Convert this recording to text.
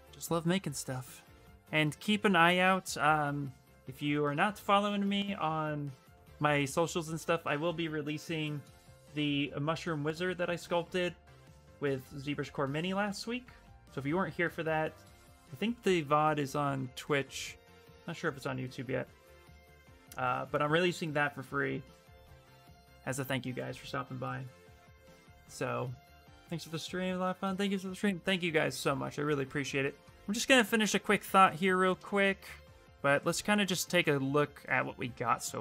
just love making stuff. And keep an eye out. If you are not following me on my socials and stuff, I will be releasing the Mushroom Wizard that I sculpted with ZBrush Core Mini last week. So if you weren't here for that, I think the VOD is on Twitch. Not sure if it's on YouTube yet. But I'm releasing that for free as a thank you guys for stopping by. So, thanks for the stream, a lot of fun. Thank you for the stream. Thank you guys so much. I really appreciate it. I'm just going to finish a quick thought here real quick. But let's kind of just take a look at what we got so